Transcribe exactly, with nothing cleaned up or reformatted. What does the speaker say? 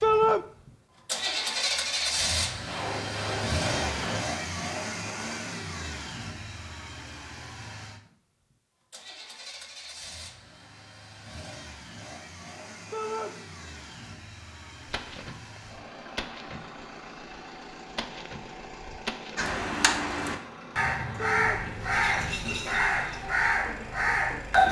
Philip!